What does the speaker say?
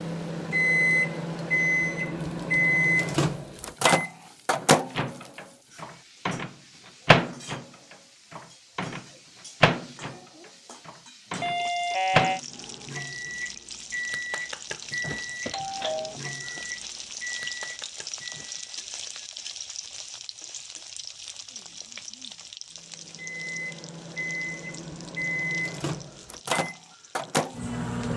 (no speech)